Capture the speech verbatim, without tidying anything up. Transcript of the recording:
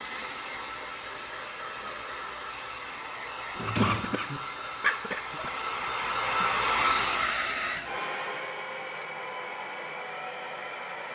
(no speech)